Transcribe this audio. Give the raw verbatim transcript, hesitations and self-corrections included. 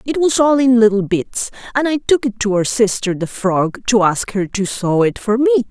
It was all in little bits, and I took it to our sister the frog to ask her to sew it for me.